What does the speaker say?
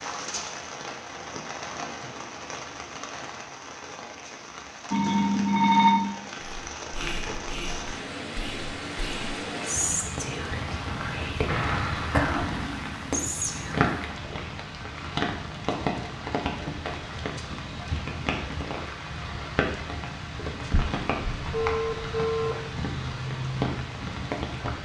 (no speech)